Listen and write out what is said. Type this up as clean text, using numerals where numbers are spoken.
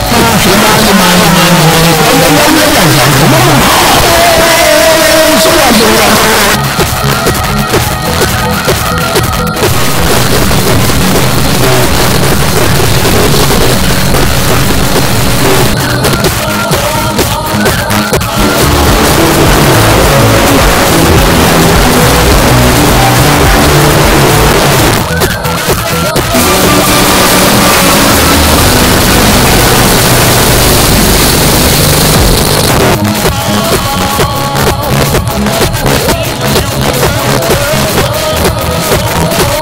(no speech)